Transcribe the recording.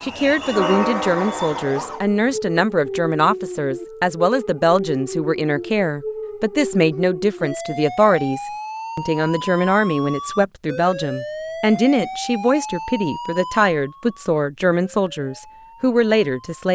She cared for the wounded German soldiers and nursed a number of German officers, as well as the Belgians who were in her care. But this made no difference to the authorities on the German army when it swept through Belgium. And in it, she voiced her pity for the tired, footsore German soldiers, who were later to slay.